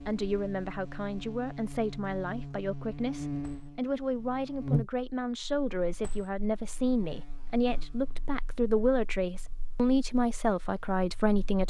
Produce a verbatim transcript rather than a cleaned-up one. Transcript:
And do you remember how kind you were and saved my life by your quickness? And went away riding upon a great man's shoulder as if you had never seen me, and yet looked back through the willow trees. Only to myself I cried for anything at